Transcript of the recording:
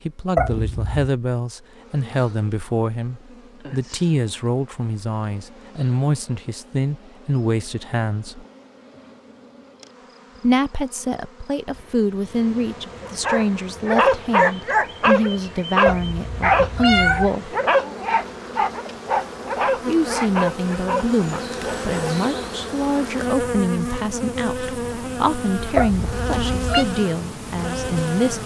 He plucked the little heather bells and held them before him. The tears rolled from his eyes and moistened his thin and wasted hands. Nap had set a plate of food within reach of the stranger's left hand, and he was devouring it like a hungry wolf. You see nothing but blooms, but a much larger opening in passing out, often tearing the flesh a good deal, as in this